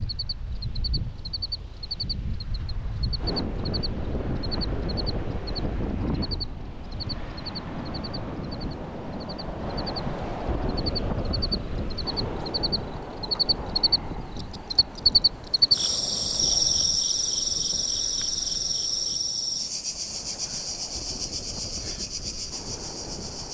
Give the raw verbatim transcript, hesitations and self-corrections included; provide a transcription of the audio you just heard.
(no speech)